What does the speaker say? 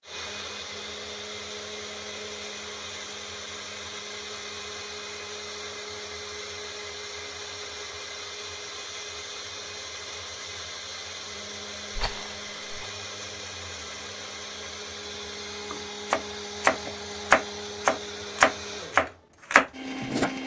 (no speech)